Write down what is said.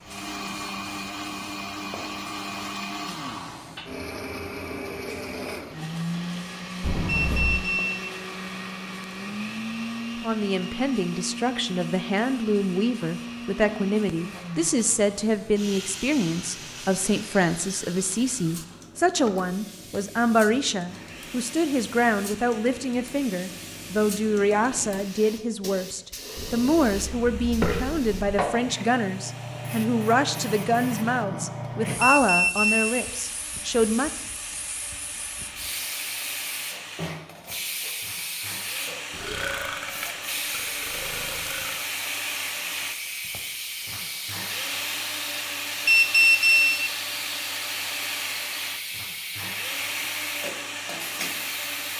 On the impending destruction of the hand-loom weaver with equanimity. This is said to have been the experience of St. Francis of Assisi. Such a one was Ambarisha, who stood his ground without lifting a finger, though Duryasa did his worst. The Moors, who were being pounded by the French gunners, and who rushed to the guns' mouths with Allah on their lips, showed much